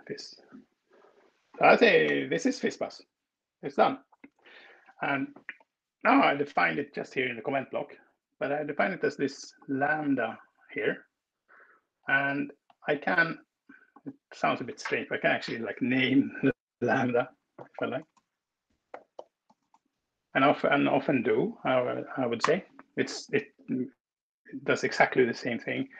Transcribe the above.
this. I say this is FizzBuzz. It's done. And now I defined it just here in the comment block, but I define it as this lambda here. And I can, it sounds a bit strange, but I can actually like name the lambda if I like. And often do, I would say. It does exactly the same thing.